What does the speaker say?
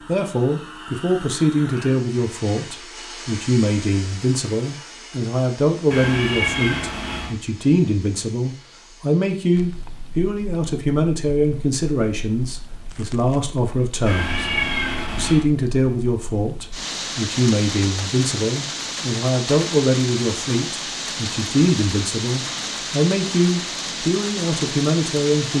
Therefore, before proceeding to deal with your fort, which you may deem invincible, as I have dealt already with your fleet, which you deemed invincible, I make you, purely out of humanitarian considerations, this last offer of terms. Proceeding to deal with your fort, which you may deem invincible, as I have dealt already with your fleet, which you deemed invincible, I make you, purely out of humanitarian